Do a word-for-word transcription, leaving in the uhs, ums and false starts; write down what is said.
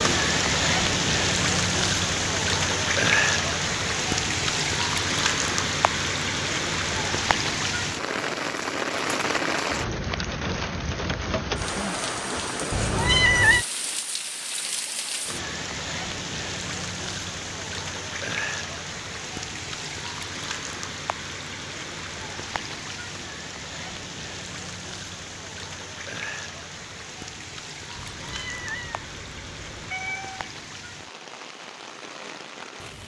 (no speech)